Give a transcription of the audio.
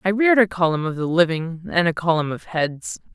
I reared a column of the living and a column of heads.